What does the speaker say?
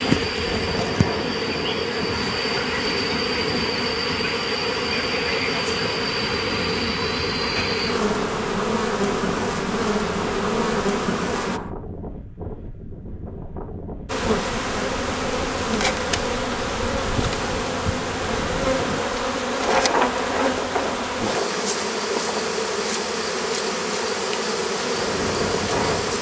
(no speech)